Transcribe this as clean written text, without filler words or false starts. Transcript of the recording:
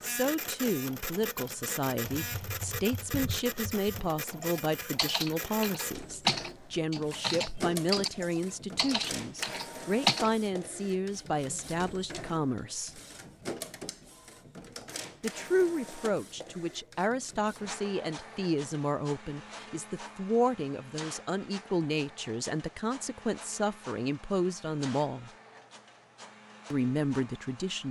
So too in political society, statesmanship is made possible by traditional policies, generalship by military institutions, great financiers by established commerce. The true reproach to which aristocracy and theism are open is the thwarting of those unequal natures and the consequent suffering imposed on them all. Remember the tradition